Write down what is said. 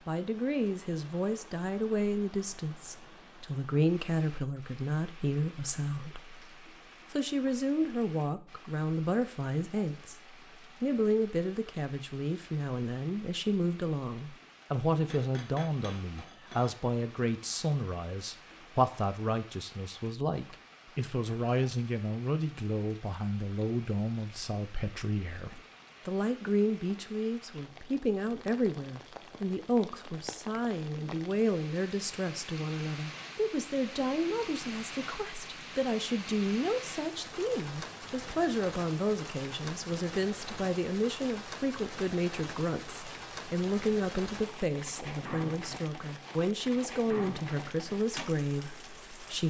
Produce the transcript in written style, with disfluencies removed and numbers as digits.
By degrees his voice died away in the distance, till the green Caterpillar could not hear a sound. So she resumed her walk round the Butterfly's eggs, nibbling a bit of the cabbage leaf now and then as she moved along. And what if it had dawned on me, as by a great sunrise, what that righteousness was like? It was rising in a ruddy glow behind the low dome of Salpêtrière. The light green beech leaves were peeping out everywhere, and the oaks were sighing and bewailing their distress to one another. It was their dying mother's last request, that I should do no such thing. His pleasure upon those occasions was evinced by the emission of frequent good-natured grunts, and looking up into the face of the friendly stroker. When she was going into her chrysalis grave, she